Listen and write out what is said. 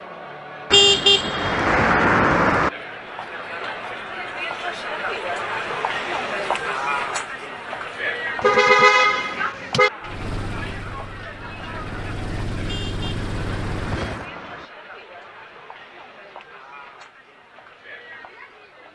(no speech)